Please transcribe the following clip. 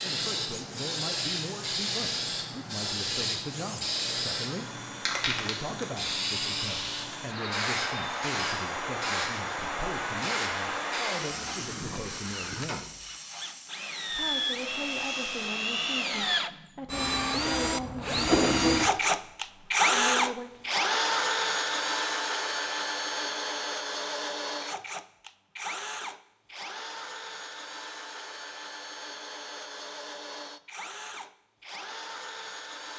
In the first place, there might be more people, which might be a service to John. Secondly, people would talk about this return. And then in this scene, clearly to the effect that he has proposed to marry her, or that she has proposed to marry him. Charles, I will tell you everything when he sees me. Let him go then to the stable, and then I went.